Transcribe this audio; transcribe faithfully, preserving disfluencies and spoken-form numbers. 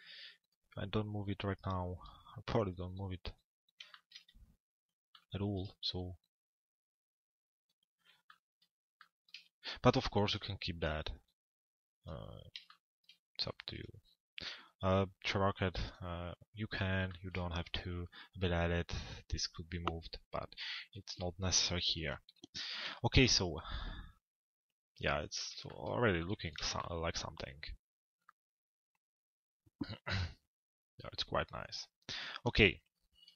If I don't move it right now, I probably don't move it at all, so... But of course you can keep that. Uh, it's up to you. Uh, Travarkhet, uh, you can, you don't have to, but added, this could be moved, but it's not necessary here. Okay, so, yeah, it's already looking so like something. Yeah, it's quite nice. Okay,